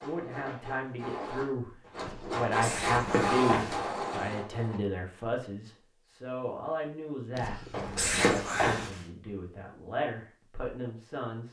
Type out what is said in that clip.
wouldn't have time to get through what I have to do if I attend to their fusses. So all I knew was that. I had something to do with that letter, putting them sons